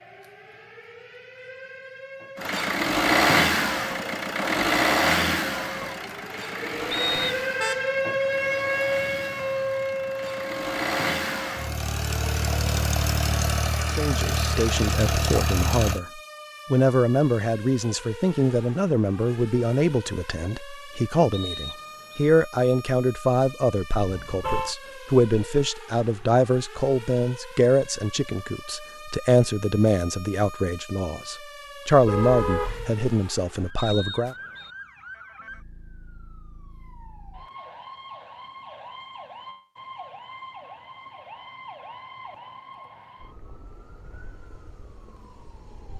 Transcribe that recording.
Strangers stationed at the fort in the harbor. Whenever a member had reasons for thinking that another member would be unable to attend, he called a meeting. Here I encountered 5 other pallid culprits who had been fished out of divers, coal bins, garrets, and chicken coops to answer the demands of the outraged laws. Charlie Martin had hidden himself in a pile of gravel.